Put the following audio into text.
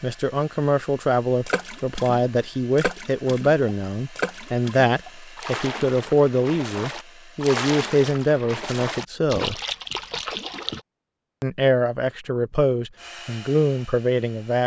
Mr. Uncommercial Traveler replied that he wished it were better known, and that, if he could afford the leisure, he would use his endeavors to make it so. An air of extra repose and gloom pervading a vast